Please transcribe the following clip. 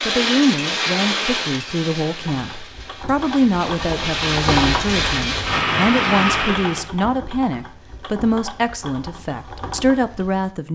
But the rumor ran quickly through the whole camp, probably not without Pepperell's own encouragement, and at once produced not a panic, but the most excellent effect. It stirred up the wrath of